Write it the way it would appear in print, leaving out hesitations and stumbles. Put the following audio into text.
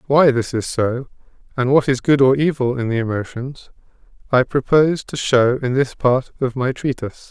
Why this is so, and what is good or evil in the emotions, I propose to show in this part of my treatise.